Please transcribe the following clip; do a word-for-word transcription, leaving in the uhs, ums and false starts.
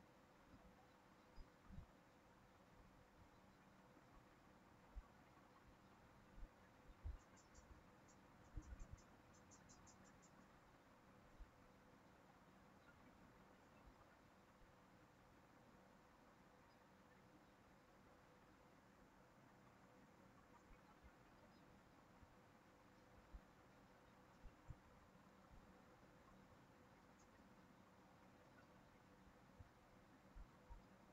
(no speech)